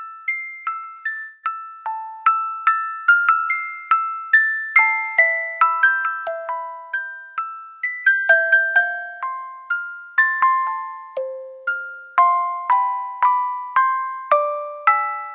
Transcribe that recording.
(no speech)